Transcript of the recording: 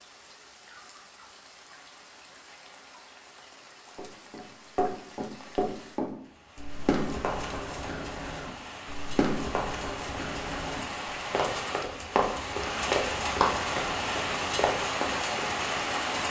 (no speech)